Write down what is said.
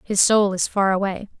His soul is far away.